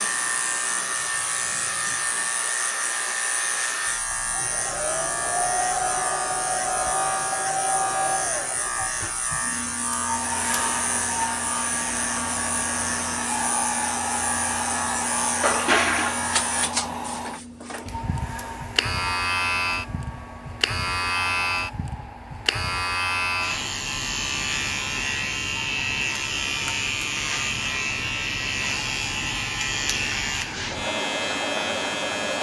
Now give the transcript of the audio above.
(no speech)